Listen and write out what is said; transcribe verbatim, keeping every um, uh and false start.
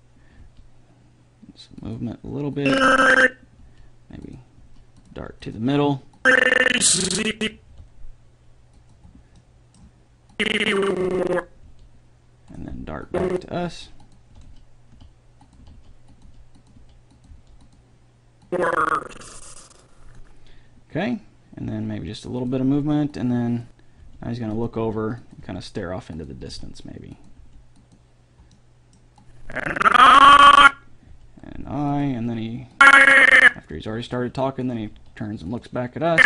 Some movement a little bit. Maybe dart to the middle. And then dart back to us. Okay, and then maybe just a little bit of movement, and then now he's going to look over and kind of stare off into the distance, maybe. And I, and then he, after he's already started talking, then he turns and looks back at us.